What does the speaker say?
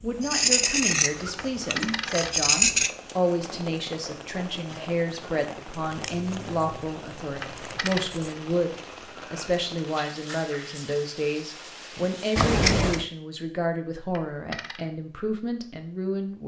"Would not your coming here displease him?" said John, always tenacious of trenching a hair's breadth upon any lawful authority. "Most women would, especially wives and mothers in those days, when every innovation was regarded with horror, and improvement and ruin